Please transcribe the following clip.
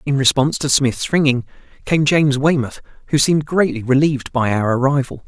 In response to Smith's ringing came James Weymouth, who seemed greatly relieved by our arrival.